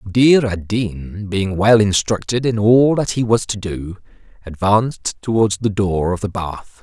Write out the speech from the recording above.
Deir ad-Din, being well instructed in all that he was to do, advanced towards the door of the bath.